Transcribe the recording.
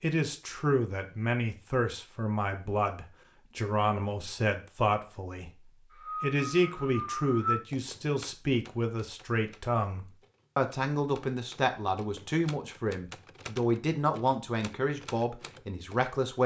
"It is true that many thirst for my blood," Geronimo said thoughtfully. "It is equally true that you still speak with a straight tongue." Tangled up in the stepladder was too much for him, though he did not want to encourage Bob in his reckless ways.